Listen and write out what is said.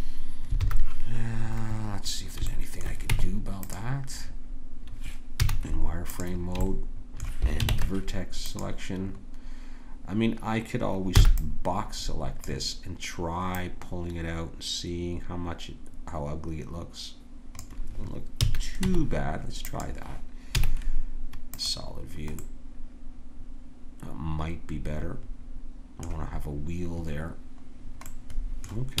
Let's see if there's anything I can do about that. In wireframe mode and vertex selection. I mean, I could always box select this and try pulling it out and seeing how ugly it looks. Doesn't look too bad. Let's try that. Solid view. That might be better. I want to have a wheel there. Okay.